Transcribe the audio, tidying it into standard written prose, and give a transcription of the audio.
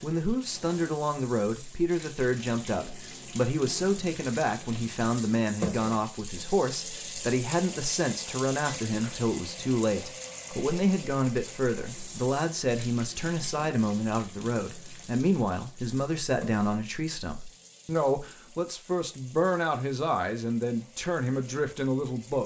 When the hoofs thundered along the road, Peter III jumped up, but he was so taken aback when he found the man had gone off with his horse that he hadn't the sense to run after him till it was too late. But when they had gone a bit further, the lad said he must turn aside a moment out of the road, and meanwhile his mother sat down on a tree stump. "No, let's first burn out his eyes and then turn him adrift in a little boat."